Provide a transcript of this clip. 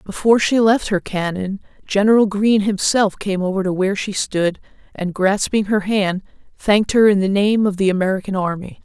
Before she left her cannon, General Greene himself came over to where she stood and, grasping her hand, thanked her in the name of the American Army.